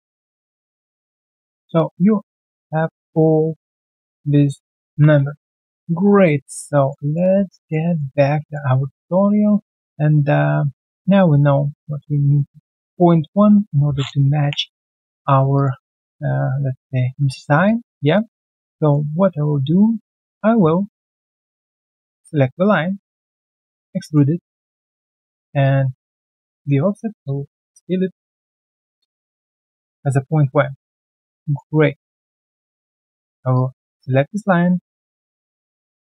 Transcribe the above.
So you have all these numbers. Great. So let's get back to our tutorial, and now we know what we need. Point 1 in order to match our let's say design. Yeah. So what I will do, I will select the line, extrude it, and the offset, so scale it as a 0.1. Great. I will select this line,